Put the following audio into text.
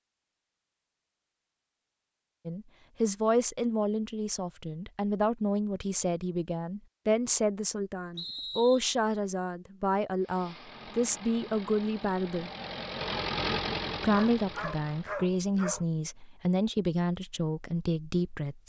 His voice involuntarily softened, and without knowing what he said, he began. Then said the Sultan, O Shahrazad, by Allah, this be a goodly parable. Scrambled up the bank, grazing his knees, and then she began to choke and take deep breaths.